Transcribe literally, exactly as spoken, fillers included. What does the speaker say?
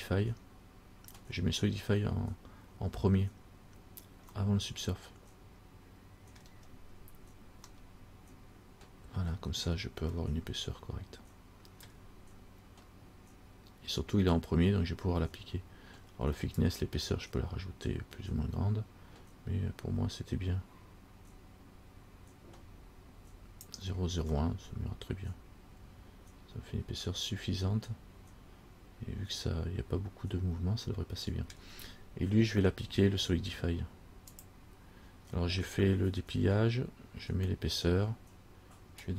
Solidify. J'ai mis Solidify en, en premier, avant le Subsurf. Voilà, comme ça je peux avoir une épaisseur correcte. Et surtout il est en premier, donc je vais pouvoir l'appliquer. Alors le thickness, l'épaisseur, je peux la rajouter plus ou moins grande, mais pour moi c'était bien. zéro virgule zéro un, ça m'ira très bien. Ça me fait une épaisseur suffisante. Et vu que ça, il n'y a pas beaucoup de mouvement, ça devrait passer bien. Et lui, je vais l'appliquer, le Solidify. Alors j'ai fait le dépliage, je mets l'épaisseur, je vais